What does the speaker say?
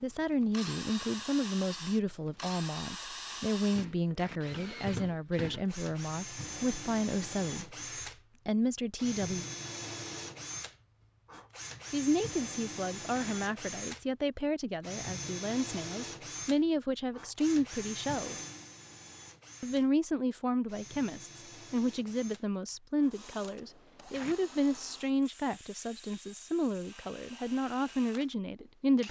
The Saturniidae include some of the most beautiful of all moths, their wings being decorated, as in our British Emperor moth, with fine ocelli. And Mr. T.W. These naked sea slugs are hermaphrodites, yet they pair together, as do land snails, many of which have extremely pretty shells. Have been recently formed by chemists, and which exhibit the most splendid colours. It would have been a strange fact if substances similarly coloured had not often originated independently